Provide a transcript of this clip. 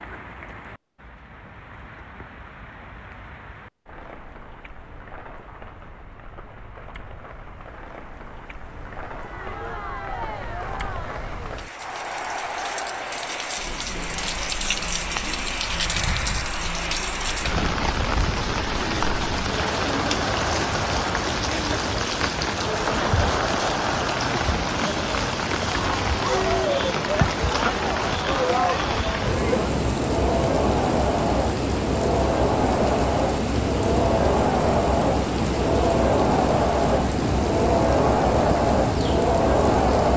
(no speech)